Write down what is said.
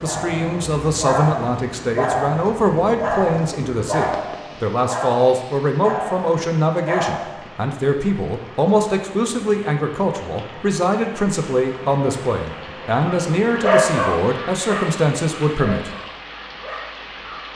The streams of the southern Atlantic states ran over wide plains into the sea. Their last falls were remote from ocean navigation, and their people, almost exclusively agricultural, resided principally on this plain, and as near to the seaboard as circumstances would permit.